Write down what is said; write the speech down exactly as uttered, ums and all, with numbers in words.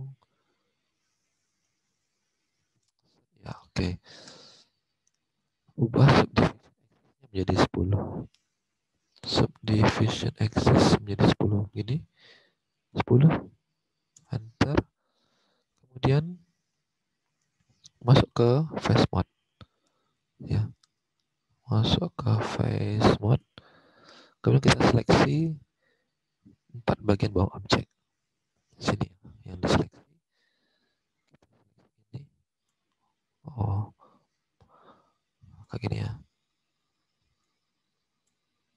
Ya, oke. Okay. Ubah subdivision menjadi sepuluh. Subdivision axis menjadi sepuluh. Gini. sepuluh. Enter. Kemudian masuk ke face mode. Ya. Masuk ke face mode. Kemudian kita seleksi empat bagian bawah objek. Sini yang diseleksi. Ini. Oh. Kayak gini ya.